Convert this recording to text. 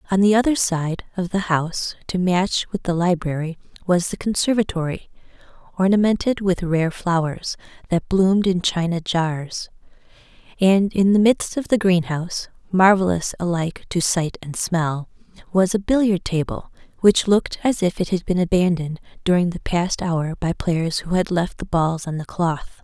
On the other side of the house, to match with the library, was the conservatory, ornamented with rare flowers that bloomed in china jars. And in the midst of the greenhouse, marvelous alike to sight and smell, was a billiard table, which looked as if it had been abandoned during the past hour by players who had left the balls on the cloth.